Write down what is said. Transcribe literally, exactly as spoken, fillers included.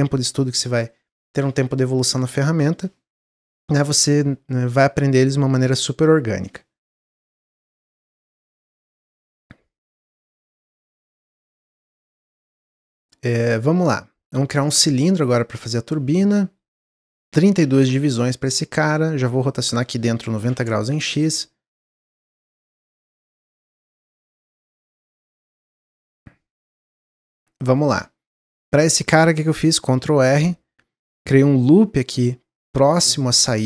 tempo de estudo que você vai ter um tempo de evolução na ferramenta, né, você né, vai aprender eles de uma maneira super orgânica. É, vamos lá. Vamos criar um cilindro agora para fazer a turbina. trinta e duas divisões para esse cara. Já vou rotacionar aqui dentro noventa graus em X. Vamos lá. Para esse cara, o que eu fiz? control R. Criei um loop aqui próximo à saída.